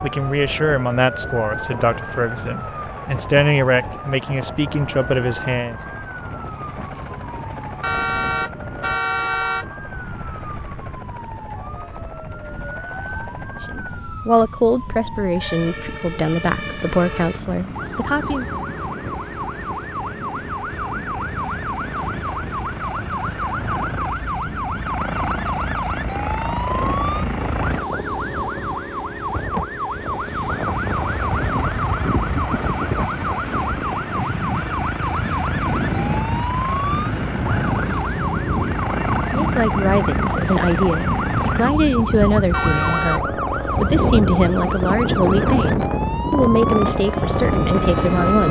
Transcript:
We can reassure him on that score," said Dr. Ferguson, and standing erect, making a speaking trumpet of his hands, while a cold perspiration trickled down the back of the poor counselor. The copy snake-like writhings of an idea. He glided into another feeling of her. But this seemed to him like a large holy pain. He will make a mistake for certain and take the wrong one.